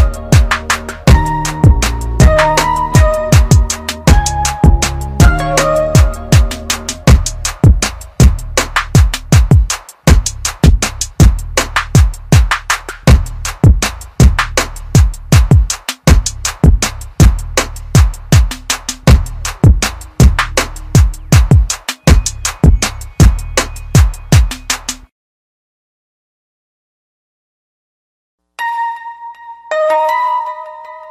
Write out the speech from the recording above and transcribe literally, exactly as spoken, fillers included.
(no speech)